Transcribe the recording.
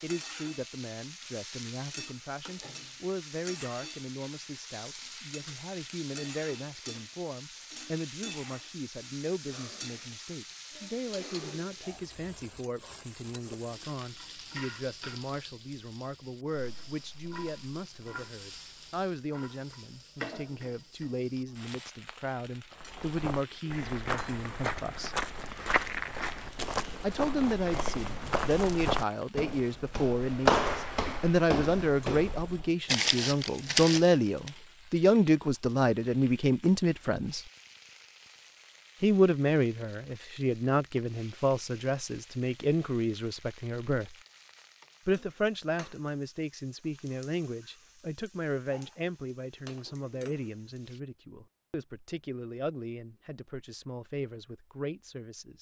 It is true that the man, dressed in the African fashion, was very dark and enormously stout, yet he had a human and very masculine form, and the beautiful Marquise had no business to make a mistake. He very likely did not take his fancy, for, continuing to walk on, he addressed to the Marshal these remarkable words, which Juliet must have overheard. I was the only gentleman, who was taking care of 2 ladies in the midst of the crowd, and the witty Marquise was walking in front of us. I told him that I had seen him, then only a child, 8 years before in Naples, and that I was under a great obligation to his uncle, Don Lelio. The young Duke was delighted, and we became intimate friends. He would have married her if she had not given him false addresses to make inquiries respecting her birth. But if the French laughed at my mistakes in speaking their language, I took my revenge amply by turning some of their idioms into ridicule. I was particularly ugly, and had to purchase small favors with great services.